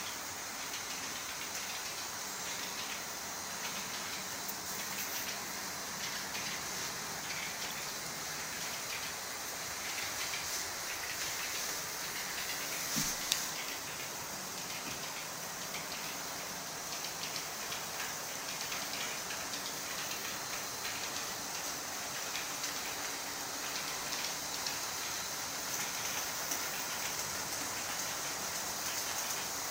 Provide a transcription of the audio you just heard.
(no speech)